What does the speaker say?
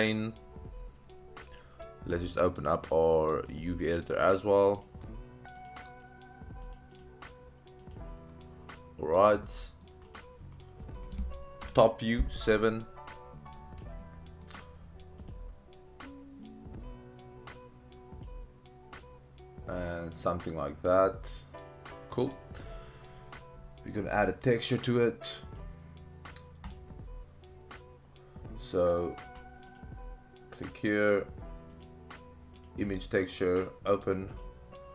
Let's just open up our UV editor as well. Alright, top view 7. And something like that. Cool. We're gonna add a texture to it. So click here, image texture, open.